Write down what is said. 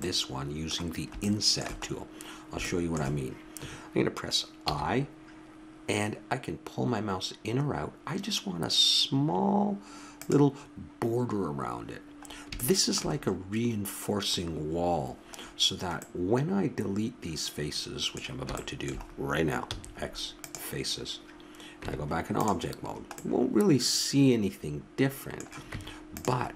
this one using the inset tool. I'll show you what I mean. I'm going to press I, and I can pull my mouse in or out. I just want a small little border around it. This is like a reinforcing wall, so that when I delete these faces, which I'm about to do right now, X faces, and I go back in object mode, you won't really see anything different, but